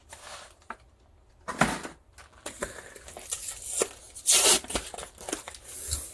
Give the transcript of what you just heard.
(no speech)